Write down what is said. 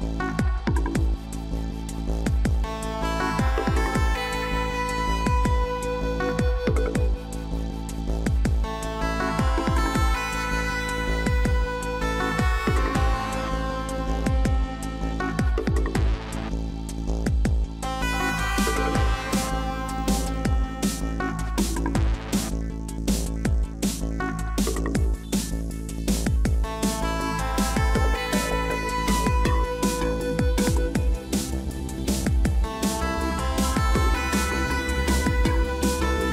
(no speech)